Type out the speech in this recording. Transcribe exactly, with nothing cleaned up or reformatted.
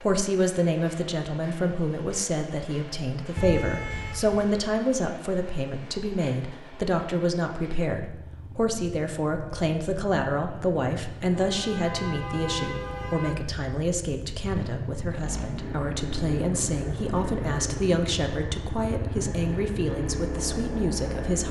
Horsey was the name of the gentleman from whom it was said that he obtained the favor, so when the time was up for the payment to be made, the doctor was not prepared. Horsey therefore claimed the collateral, the wife, and thus she had to meet the issue, or make a timely escape to Canada with her husband. Hour to play and sing, he often asked the young shepherd to quiet his angry feelings with the sweet music of his